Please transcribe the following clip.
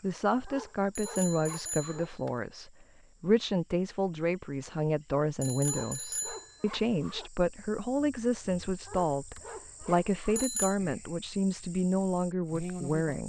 The softest carpets and rugs covered the floors. Rich and tasteful draperies hung at doors and windows. She changed, but her whole existence was stalled, like a faded garment which seems to be no longer worth wearing.